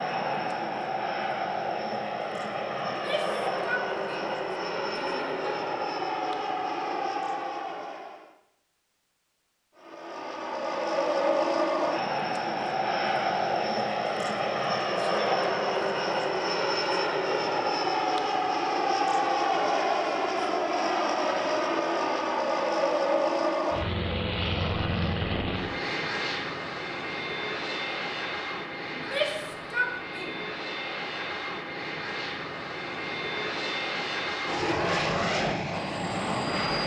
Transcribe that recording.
(no speech)